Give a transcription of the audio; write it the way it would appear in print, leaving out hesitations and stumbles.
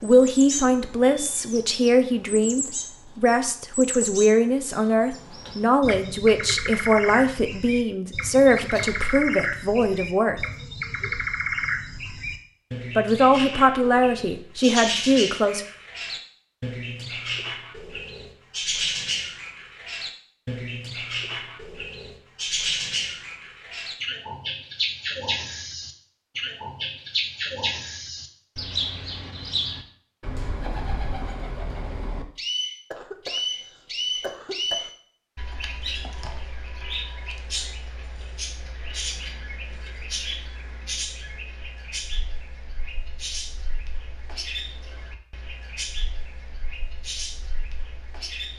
Will he find bliss which here he dreamed, rest which was weariness on earth, knowledge which, if for life it beamed, served but to prove it void of worth? But with all her popularity, she had few close.